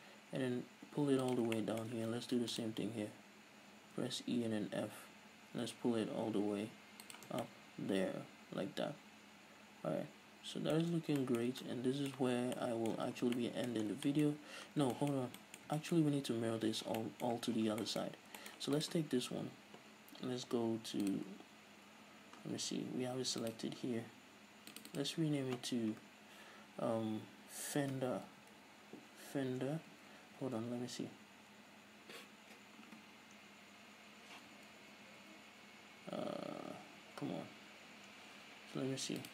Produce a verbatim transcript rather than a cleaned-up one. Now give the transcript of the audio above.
and then pull it all the way down here. Let's do the same thing here. Press E and then F. Let's pull it all the way up there like that. Alright, so that is looking great, and this is where I will actually be ending the video. No, hold on. Actually, we need to mirror this all, all to the other side. So let's take this one. Let's go to, let me see, we have it selected here. Let's rename it to um, Fender. Fender. Hold on, let me see. Uh, come on. So let me see.